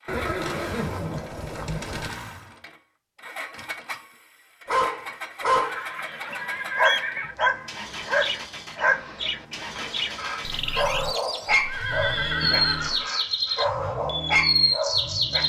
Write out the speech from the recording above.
(no speech)